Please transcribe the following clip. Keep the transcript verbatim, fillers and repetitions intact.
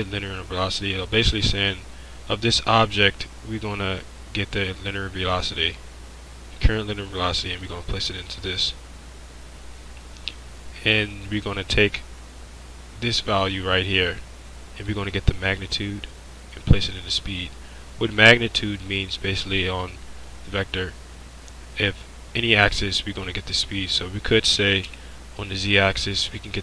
linear velocity. So basically saying of this object we're gonna get the linear velocity, current linear velocity, and we're gonna place it into this, and we're gonna take this value right here and we're gonna get the magnitude and place it in the speed. What magnitude means basically on the vector, if any axis we're gonna get the speed. So we could say on the z-axis we can get